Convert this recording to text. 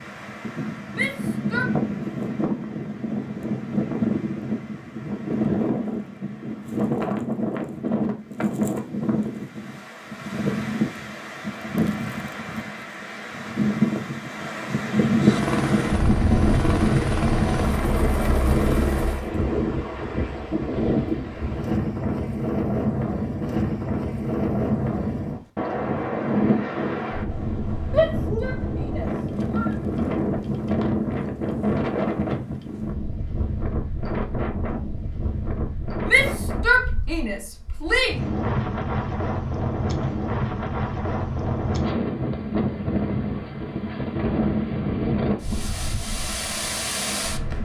Penis, please!